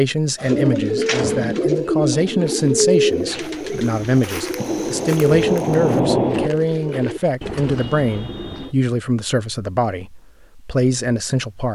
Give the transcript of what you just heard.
and images is that in the causation of sensations, but not of images, the stimulation of nerves carrying an effect into the brain, usually from the surface of the body, plays an essential part.